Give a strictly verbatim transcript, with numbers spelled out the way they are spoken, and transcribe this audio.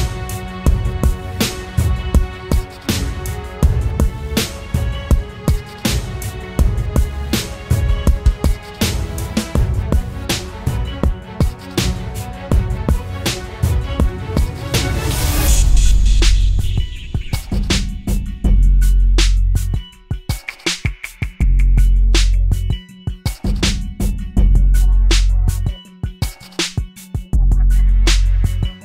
(no speech)